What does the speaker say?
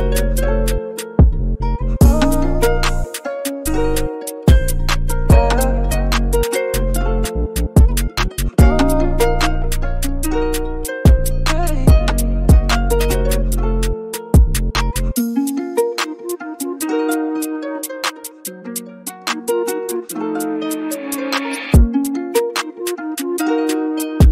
(no speech)